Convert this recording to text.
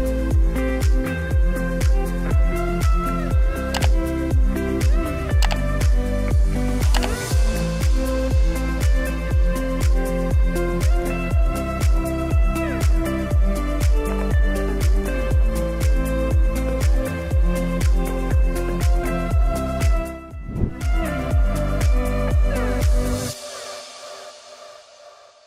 (no speech)